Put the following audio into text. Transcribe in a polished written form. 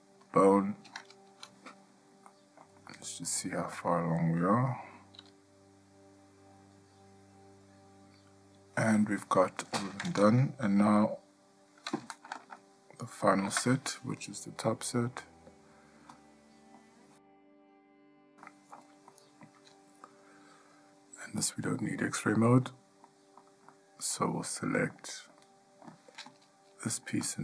bone. Let's just see how far along we are. And we've got all of them done, and now the final set, which is the top set. And this we don't need X-ray mode, so we'll select this piece